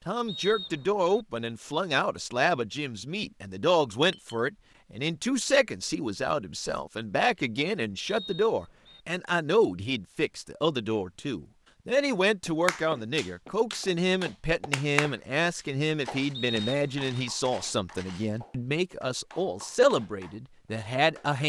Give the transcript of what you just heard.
Tom jerked the door open and flung out a slab of Jim's meat, and the dogs went for it, and in 2 seconds he was out himself and back again and shut the door, and I knowed he'd fixed the other door too. Then he went to work on the nigger, coaxing him and petting him and asking him if he'd been imagining he saw something again. It'd make us all celebrated that had a hand.